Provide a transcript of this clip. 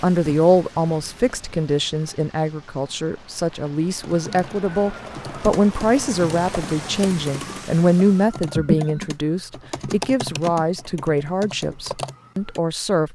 Under the old, almost fixed conditions in agriculture, such a lease was equitable, but when prices are rapidly changing and when new methods are being introduced, it gives rise to great hardships. Or serf